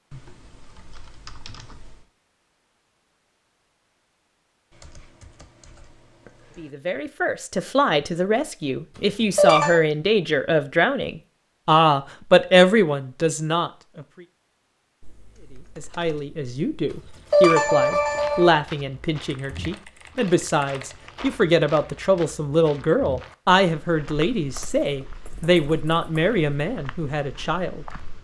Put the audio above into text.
Be the very first to fly to the rescue if you saw her in danger of drowning. Ah, but everyone does not appreciate it as highly as you do, he replied, laughing and pinching her cheek. And besides, you forget about the troublesome little girl. I have heard ladies say they would not marry a man who had a child.